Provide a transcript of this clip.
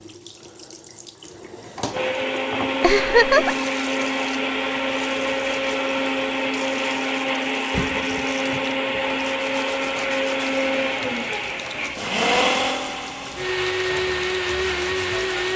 (no speech)